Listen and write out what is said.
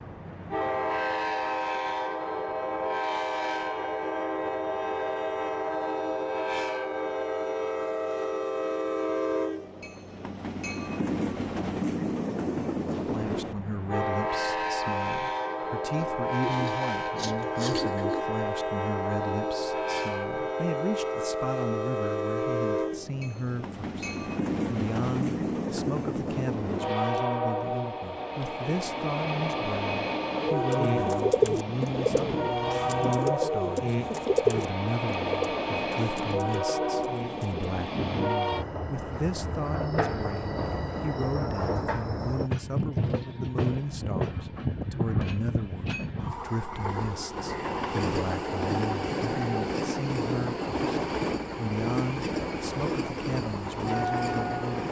Flashed on her red lips smiled. Her teeth were evenly white, and most of them flashed when her red lips smiled. They had reached the spot on the river where he had seen her first, and beyond, the smoke of the cabin was rising above the opening. With this thought in his brain, he rode down through the luminous night. Between the stars lived another world of drifting mists and black moon. With this thought in his brain, he rode down through the luminous upper world of the moon and stars toward another world of drifting mists and black moon, where he had seen her first. And beyond, the smoke of the cabin was rising above the opening.